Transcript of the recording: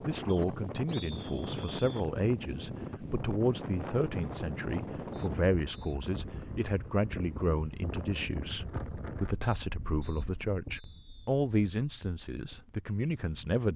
This law continued in force for several ages, but towards the 13th century, for various causes, it had gradually grown into disuse, with the tacit approval of the Church. All these instances, the communicants never